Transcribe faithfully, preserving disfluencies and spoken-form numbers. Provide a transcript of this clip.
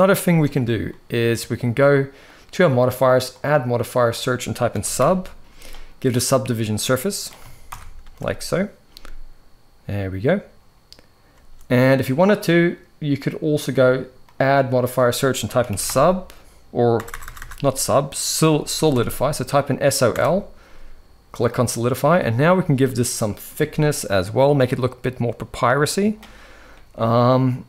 Another thing we can do is we can go to our modifiers, add modifier, search, and type in sub, give the subdivision surface, like so. There we go. And if you wanted to, you could also go add modifier, search, and type in sub, or not sub, sol solidify. So type in S O L, click on solidify, and now we can give this some thickness as well, make it look a bit more papyrusy. Um,